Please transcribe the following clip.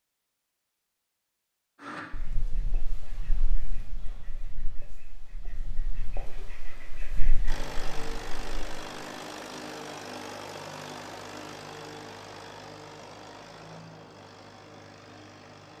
(no speech)